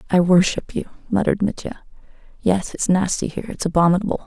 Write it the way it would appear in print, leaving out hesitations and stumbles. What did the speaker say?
"I worship you," muttered Mitya. "Yes, it's nasty here, it's abominable.